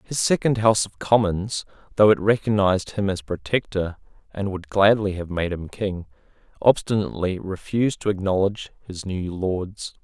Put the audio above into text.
His second House of Commons, though it recognised him as protector and would gladly have made him king, obstinately refused to acknowledge his new lords.